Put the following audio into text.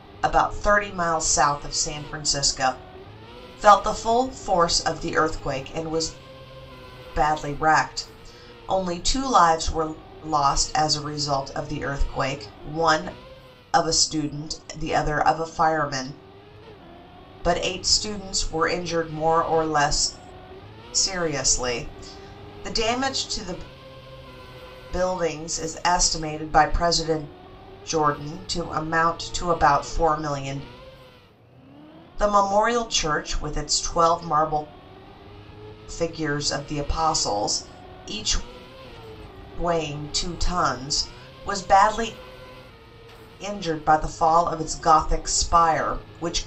about 30 miles south of San Francisco, felt the full force of the earthquake and was badly wrecked. Only 2 lives were lost as a result of the earthquake, one of a student, the other of a fireman. But 8 students were injured more or less seriously. The damage to the buildings is estimated by President Jordan to amount to about $4 million. The Memorial Church, with its 12 marble figures of the apostles, each weighing 2 tons, was badly injured by the fall of its Gothic spire, which